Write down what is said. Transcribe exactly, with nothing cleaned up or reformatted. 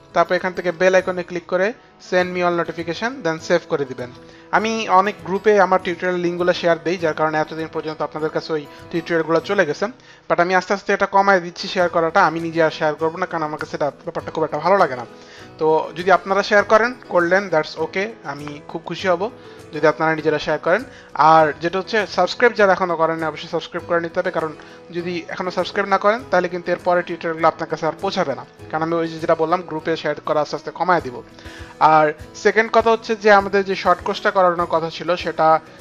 তারপর এখান থেকে বেল আইকনে ক্লিক করে সেন্ড মি অল নোটিফিকেশন দেন সেভ করে দিবেন। আমি অনেক গ্রুপে আমার টিউটোরিয়াল লিঙ্কগুলো শেয়ার দিই, যার কারণে এতদিন পর্যন্ত আপনাদের কাছে ওই টিউটোরিয়ালগুলো চলে গেছে। বাট আমি আস্তে আস্তে এটা কমায় দিচ্ছি শেয়ার করাটা, আমি নিজে আর শেয়ার করবো না, কারণ আমার কাছে এটা ব্যাপারটা খুব একটা ভালো লাগে না। তো যদি আপনারা শেয়ার করেন করলেন দ্যাটস ওকে, আমি খুব খুশি হব যদি আপনারা নিজেরা শেয়ার করেন। আর যেটা হচ্ছে সাবস্ক্রাইব যারা এখনও করেন না অবশ্যই সাবস্ক্রাইব করে নিতে হবে, কারণ যদি এখনও সাবস্ক্রাইব না করেন তাহলে কিন্তু এর পরে টিউটোরিয়ালগুলো আপনার কাছে আর পৌঁছাবে না, কারণ আমি ওই যেটা বললাম গ্রুপে শেয়ার করা আস্তে আস্তে কমায় দিব। আর সেকেন্ড কথা হচ্ছে যে আমাদের যে শর্ট কোর্সটা করানোর কথা ছিল সেটা